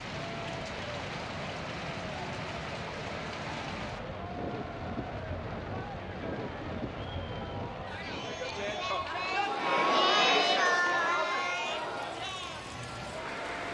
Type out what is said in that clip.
(no speech)